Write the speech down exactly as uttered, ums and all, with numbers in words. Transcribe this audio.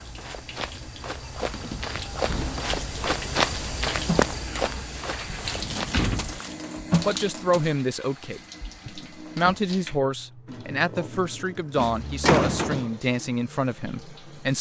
But just throw him this oatcake. Mounted his horse, and at the first streak of dawn he saw a stream dancing in front of him, and